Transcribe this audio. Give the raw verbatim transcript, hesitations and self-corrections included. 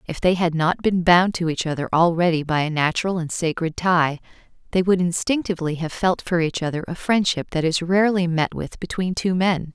If they had not been bound to each other already by a natural and sacred tie, they would instinctively have felt for each other a friendship that is rarely met with between two men.